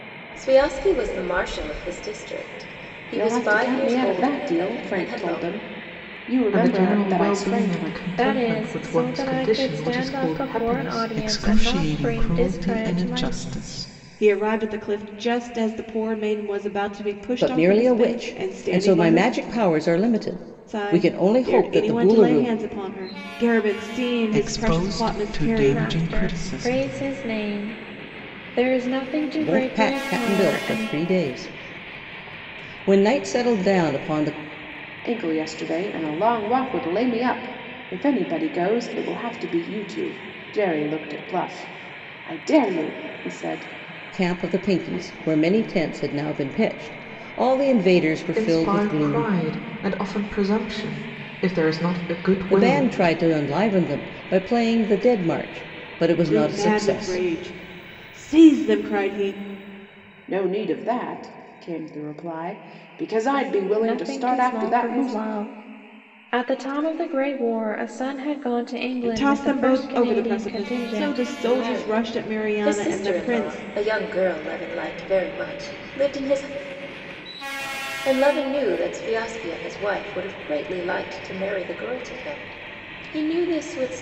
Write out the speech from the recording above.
Swiaski was the marshal of his district. He was 5 years old. That deal, Frank told them. You remember that I screamed. That is, so that I could stand up before an audience and not bring discredit to my... He arrived at the cliff just as the poor maiden was about to be pushed off merely a witch, and so my magic powers are limited. We can only hope that the Boolaroo... hands upon her. Garabin, seeing his precious plot miscarry, praise his name. There is nothing to break Pat, Captain Bill for 3 days. When night settled down upon the ankle yesterday, and a long walk would lay me up. If anybody goes, it will have to be you two. Jerry looked at Bluff. I dare you, he said. Camp of the Pinkies, where many tents had now been pitched. All the invaders were filled with gloom. Pride and often presumption, if there is not a good will. The band tried to enliven them by playing the Dead March, but it was not a success. Rage. Seize them, cried he. No need of that, came the reply, because I'd be willing to start after that music. At the time of the Great War, a son had gone to England and tossed them both over the precipice. So the soldiers rushed at Mariana and the prince. A young girl Levin liked very much, lived in his... And Levin knew that Sviazhsky and his wife would have greatly liked to marry the girl to him. He knew this would